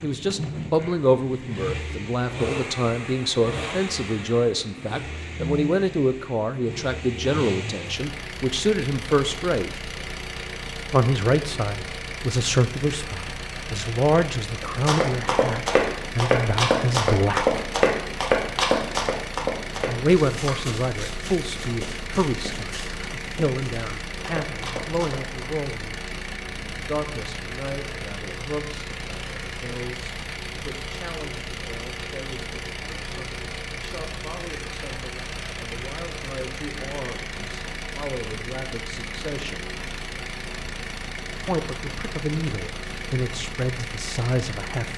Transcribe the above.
He was just bubbling over with mirth and laughed all the time, being so offensively joyous, in fact, that when he went into a car, he attracted general attention, which suited him first rate. On his right side was a circular spot, as large as the crown of your head, and about as black. Away went horse and rider at full speed, hurry start, hill and down, panting, blowing up the rolling. Darkness of night, gathered hooks, hills, with challenge of the world, carried with the sharp volley of something, and the wild cry of two arms followed in rapid succession. Point like the prick of a needle, and it spread to the size of a half